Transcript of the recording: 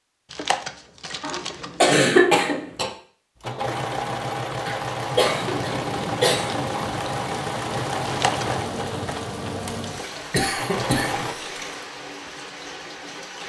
(no speech)